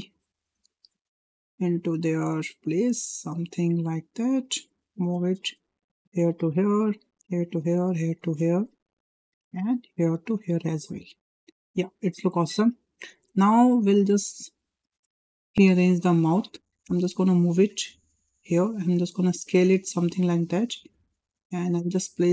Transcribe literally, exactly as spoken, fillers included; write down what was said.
into their place, something like that. Move it here to here, here to here, here to here, and here to here as well. Yeah, it's look awesome. Now we'll just rearrange the mouth. I'm just gonna move it here. I'm just gonna scale it something like that, and I'm just place